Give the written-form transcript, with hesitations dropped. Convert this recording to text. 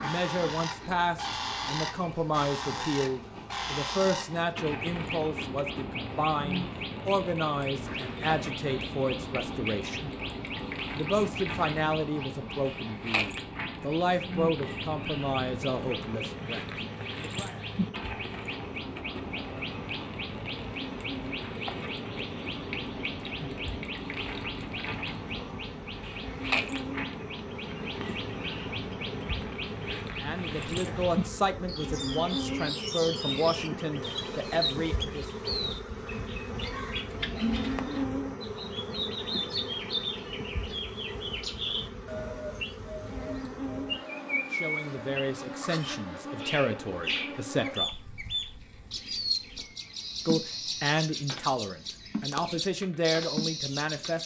measure once passed and the compromise repealed, the first natural impulse was to combine, organize, and agitate for its restoration. The boasted finality was a broken reed, the lifeboat of compromise a hopeless wreck. And the political excitement was at once transferred from Washington to every district. Showing the various extensions of territory, etc. And intolerant. An opposition dared only to manifest